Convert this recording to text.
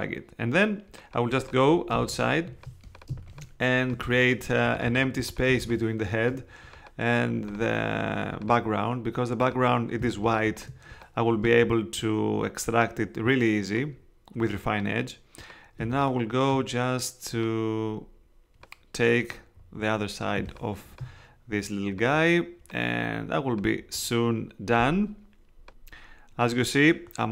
it. And then I will just go outside and create an empty space between the head and the background. Because the background, it is white, I will be able to extract it really easy with Refine Edge. And now we'll go just to take the other side of this little guy, and that will be soon done. As you see, I'm